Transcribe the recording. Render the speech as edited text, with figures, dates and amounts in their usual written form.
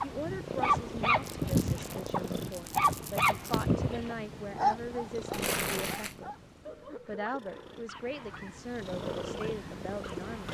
He ordered Brussels not to persist in Sherwood, but he fought to the knife wherever resistance could be effective. But Albert, who was greatly concerned over the state of the Belgian army,